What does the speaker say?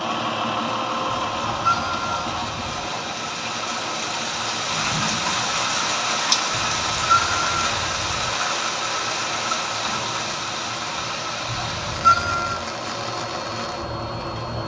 (no speech)